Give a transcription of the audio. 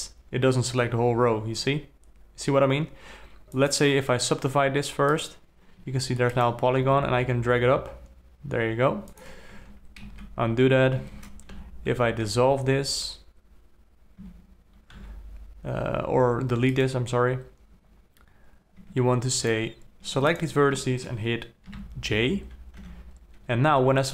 it doesn't select the whole row, you see? See what I mean? Let's say if I subdivide this first, you can see there's now a polygon and I can drag it up. There you go. Undo that. If I dissolve this, or delete this, I'm sorry, you want to say select these vertices and hit J. And now when I